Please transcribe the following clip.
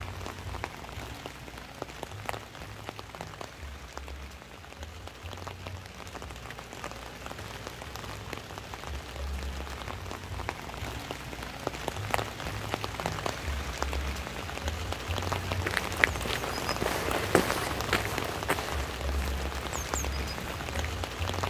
(no speech)